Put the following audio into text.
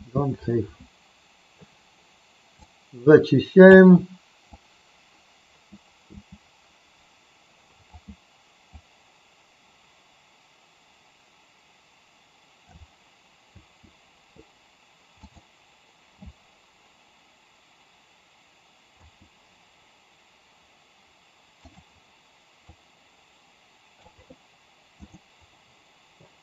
Окей. Зачищаем.